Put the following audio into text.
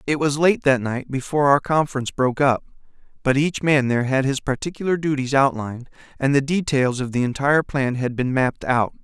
It was late that night before our conference broke up, but each man there had his particular duties outlined, and the details of the entire plan had been mapped out.